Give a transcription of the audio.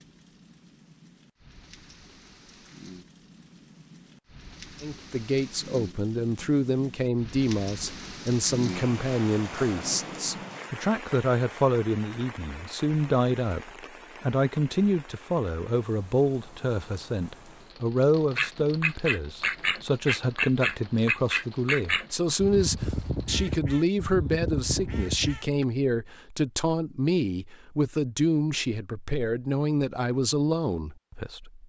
The gates opened, and through them came Demas and some companion priests. The track that I had followed in the evening soon died out, and I continued to follow over a bald turf ascent a row of stone pillars, such as had conducted me across the Goulet. So soon as she could leave her bed of sickness, she came here to taunt me with the doom she had prepared, knowing that I was alone.